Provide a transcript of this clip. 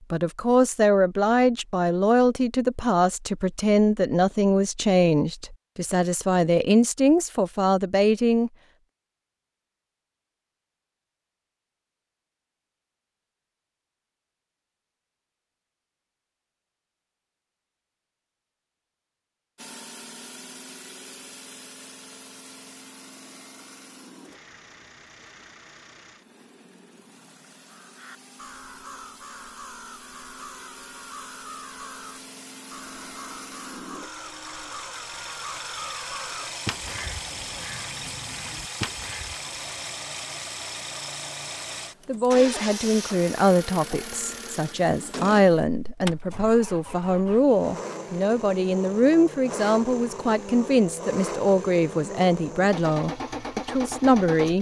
But of course they were obliged by loyalty to the past to pretend that nothing was changed, to satisfy their instincts for father baiting. The boys had to include other topics, such as Ireland and the proposal for Home Rule. Nobody in the room, for example, was quite convinced that Mr. Orgreave was anti-Bradlaugh. Actual snobbery